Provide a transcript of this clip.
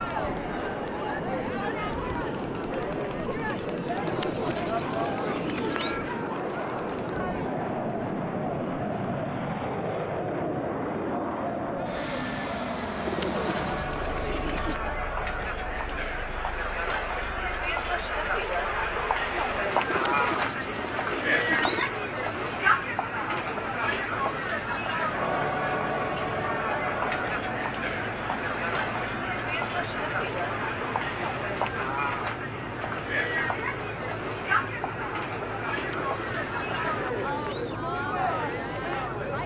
(no speech)